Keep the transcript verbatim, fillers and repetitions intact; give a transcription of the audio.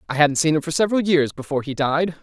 I hadn't seen him for several years before he died.